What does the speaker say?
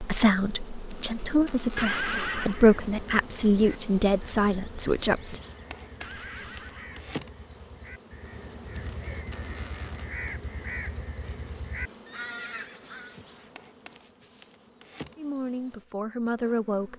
A sound, gentle as a breath, had broken that absolute and dead silence which jumped. Every morning before her mother awoke,